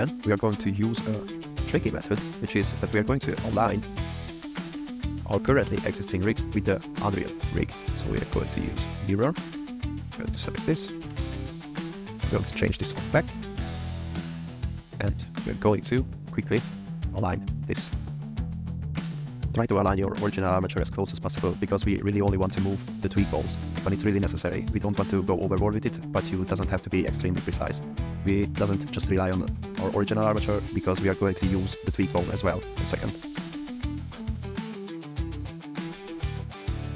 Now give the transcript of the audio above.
And we are going to use a tricky method, which is that we are going to align our currently existing rig with the Unreal rig. So we are going to use mirror. We're going to select this. We're going to change this off back. And we're going to quickly align this. Try to align your original armature as close as possible, because we really only want to move the tweak balls when it's really necessary. We don't want to go overboard with it, but it doesn't have to be extremely precise. We doesn't just rely on our original armature, because we are going to use the tweak ball as well in a second.